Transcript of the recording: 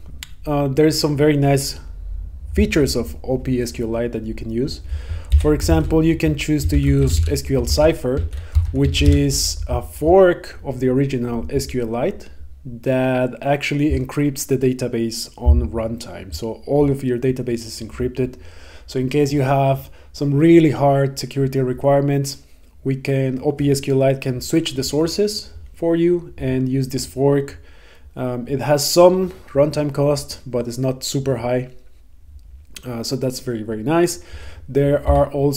there's some very nice features of OP SQLite that you can use. For example, you can choose to use SQL Cypher, which is a fork of the original SQLite that actually encrypts the database on runtime. So all of your database is encrypted. So in case you have some really hard security requirements, OP SQLite can switch the sources for you and use this fork. It has some runtime cost, but it's not super high. So that's very, very nice. There are also